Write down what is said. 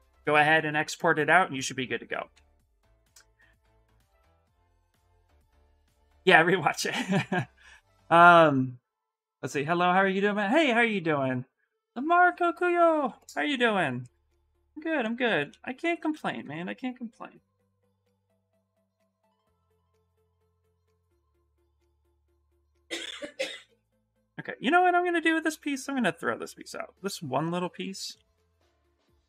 Go ahead and export it out, and you should be good to go. Yeah, rewatch it. Let's see. Hello, how are you doing? Hey, how are you doing? Marco Cuyo, how are you doing? I'm good, I'm good. I can't complain, man. I can't complain. Okay, you know what I'm going to do with this piece? I'm going to throw this piece out. This one little piece.